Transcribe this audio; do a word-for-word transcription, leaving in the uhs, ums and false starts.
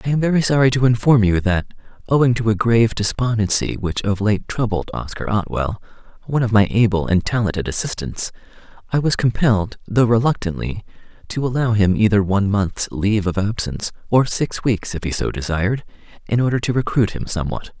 I am very sorry to inform you that, owing to a grave despondency which of late troubled Oscar Otwell, one of my able and talented assistants, I was compelled, though reluctantly, to allow him either one month's leave of absence or six weeks if he so desired, in order to recruit him somewhat.